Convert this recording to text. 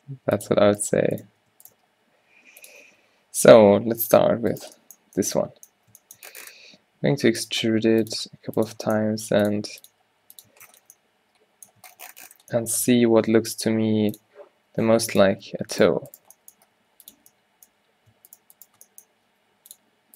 That's what I would say. So let's start with this one. I'm going to extrude it a couple of times and see what looks to me the most like a toe.